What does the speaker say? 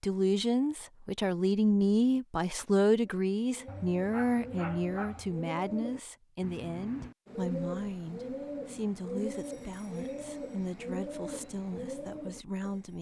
delusions, which are leading me by slow degrees nearer and nearer to madness in the end. My mind seemed to lose its balance in the dreadful stillness that was round me.